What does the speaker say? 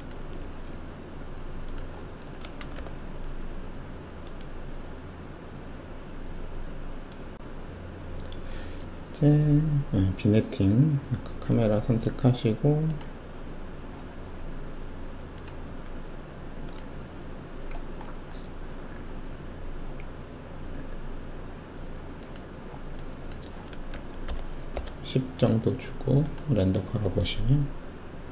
이제 비네팅 카메라 선택하시고 (10) 정도 주고 렌더 걸어보시면